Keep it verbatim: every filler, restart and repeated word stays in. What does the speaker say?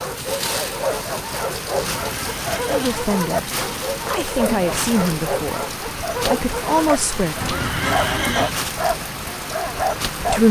Hello, Defender. I think I have seen him before. I could almost swear to it.